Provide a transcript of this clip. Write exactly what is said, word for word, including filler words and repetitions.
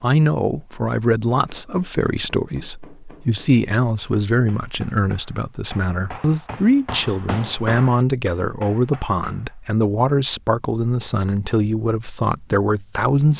I know, for I've read lots of fairy stories. You see, Alice was very much in earnest about this matter. The three children swam on together over the pond, and the waters sparkled in the sun until you would have thought there were thousands